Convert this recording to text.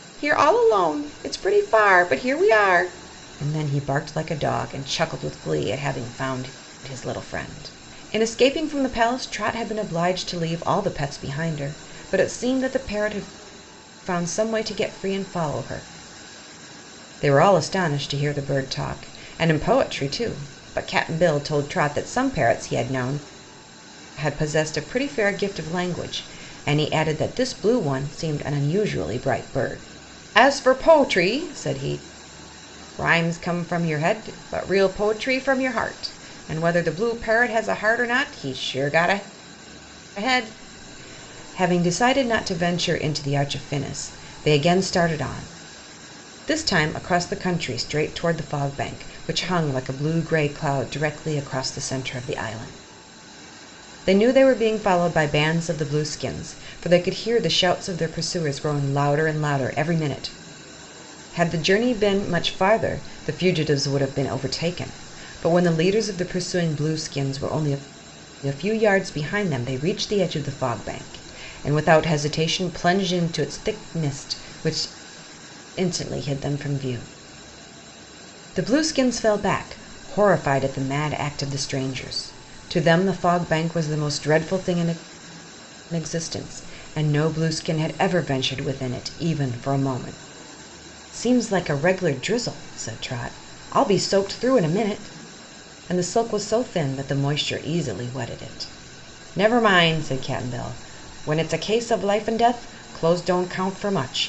Here all alone. It's pretty far, but here we are." And then he barked like a dog and chuckled with glee at having found his little friend. In escaping from the palace, Trot had been obliged to leave all the pets behind her, but it seemed that the parrot had found some way to get free and follow her. They were all astonished to hear the bird talk, and in poetry too, but Cap'n Bill told Trot that some parrots he had known had possessed a pretty fair gift of language, and he added that this blue one seemed an unusually bright bird. "As for poetry," said he, "rhymes come from your head, but real poetry from your heart. And whether the blue parrot has a heart or not, he's sure got a head." Having decided not to venture into the Arch of Phinis, they again started on, this time across the country straight toward the fog bank, which hung like a blue-gray cloud directly across the center of the island. They knew they were being followed by bands of the Blueskins, for they could hear the shouts of their pursuers growing louder and louder every minute. Had the journey been much farther, the fugitives would have been overtaken, but when the leaders of the pursuing Blueskins were only a few yards behind them, they reached the edge of the fog bank, and without hesitation plunged into its thick mist, which instantly hid them from view. The Blueskins fell back, horrified at the mad act of the strangers. To them the fog bank was the most dreadful thing in existence, and no Blueskin had ever ventured within it, even for a moment. "Seems like a regular drizzle," said Trot. "I'll be soaked through in a minute." And the silk was so thin that the moisture easily wetted it. "Never mind," said Cap'n Bill. "When it's a case of life and death, clothes don't count for much.